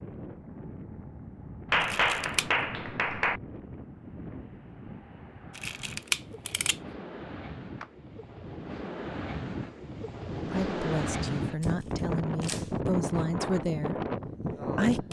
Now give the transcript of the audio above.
I blessed you for not telling me those lines were there. I